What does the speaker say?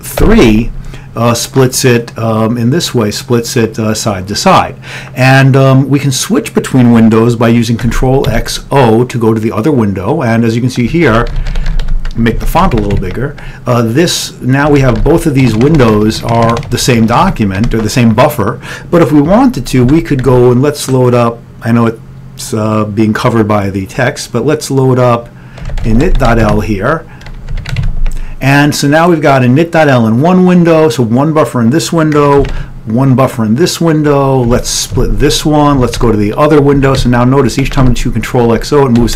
3 splits it in this way, splits it side to side. And we can switch between windows by using Control-X-O to go to the other window. And as you can see here, make the font a little bigger. Now we have both of these windows are the same document or the same buffer. But if we wanted to, we could go and let's load up. I know it's being covered by the text, but let's load up init.l here. And so now we've got init.l in one window, so one buffer in this window, one buffer in this window. Let's split this one. Let's go to the other window. So now notice each time I do Control-X-O, it moves